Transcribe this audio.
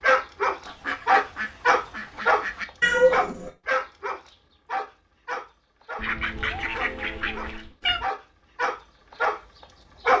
(no speech)